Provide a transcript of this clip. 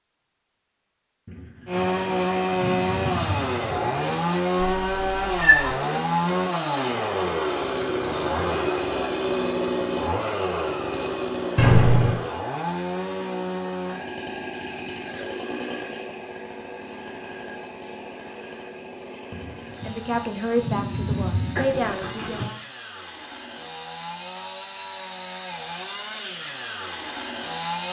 And the captain hurried back to the wharf. Stay down, Ezekiel.